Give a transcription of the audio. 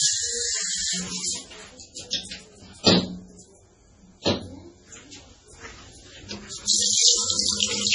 (no speech)